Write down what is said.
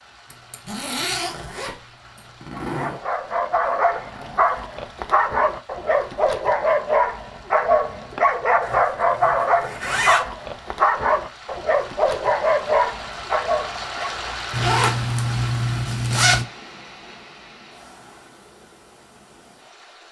(no speech)